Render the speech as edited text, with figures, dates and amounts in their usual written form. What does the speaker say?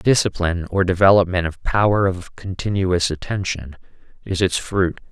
Discipline, or development of power of continuous attention, is its fruit.